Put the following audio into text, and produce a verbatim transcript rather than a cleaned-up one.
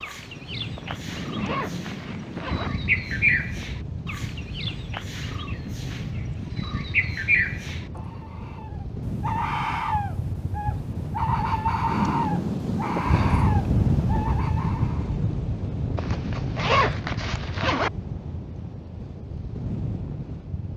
(no speech)